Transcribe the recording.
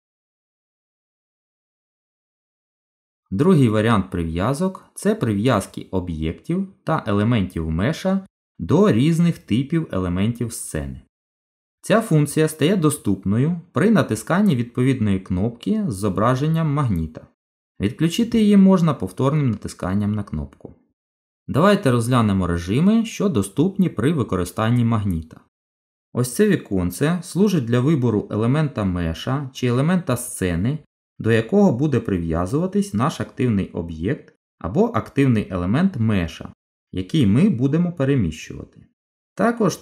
Другий варіант прив'язок – це прив'язки об'єктів та елементів меша до різних типів елементів сцени. Ця функція стає доступною при натисканні відповідної кнопки з зображенням магніта. Відключити її можна повторним натисканням на кнопку. Давайте розглянемо режими, що доступні при використанні магніта. Ось це віконце служить для вибору елемента меша чи елемента сцени, до якого буде прив'язуватись наш активний об'єкт або активний елемент меша, який ми будемо переміщувати. Також